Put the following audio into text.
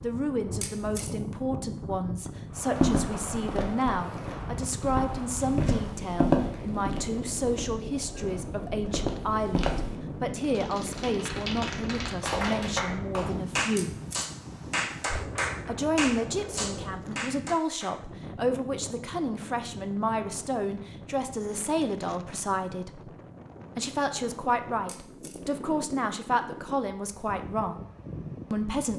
The ruins of the most important ones, such as we see them now, are described in some detail in my 2 social histories of ancient Ireland, but here our space will not permit us to mention more than a few. Adjoining the gypsy encampment was a doll shop, over which the cunning freshman Myra Stone, dressed as a sailor doll, presided. And she felt she was quite right, but of course now she felt that Colin was quite wrong. When peasant